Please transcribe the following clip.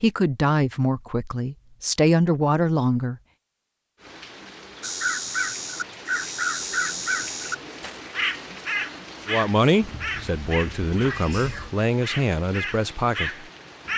He could dive more quickly, stay underwater longer. "Want money?" said Borg to the newcomer, laying his hand on his breast pocket.